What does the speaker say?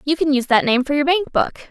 You can use that name for your bank book.